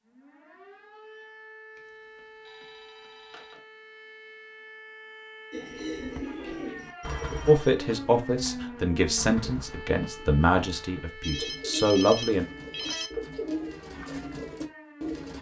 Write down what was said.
Forfeit his office, then give sentence against the majesty of beauty. So lovely and